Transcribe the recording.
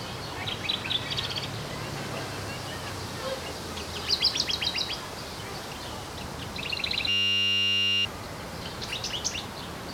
(no speech)